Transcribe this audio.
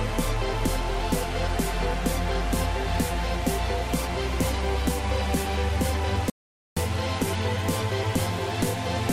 (no speech)